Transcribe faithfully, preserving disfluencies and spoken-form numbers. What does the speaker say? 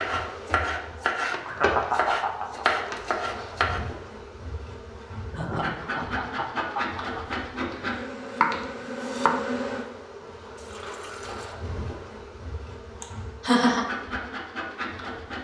(no speech)